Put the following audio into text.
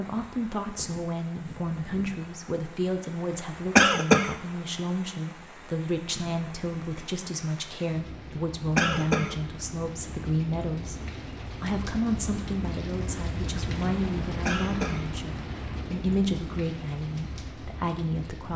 I've often thought so when, in foreign countries, where the fields and woods have looked to me like English loamshire, the rich land tilled with just as much care, the woods rolling down the gentle slopes of the green meadows, I have come on something by the roadside which has reminded me that I am not in loamshire, an image of a great agony, the agony of the cross.